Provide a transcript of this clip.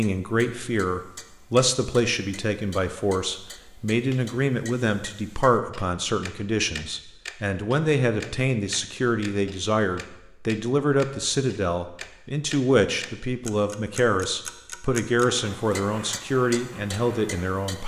in great fear, lest the place should be taken by force, made an agreement with them to depart upon certain conditions. And when they had obtained the security they desired, they delivered up the citadel, into which the people of Machaerus put a garrison for their own security and held it in their own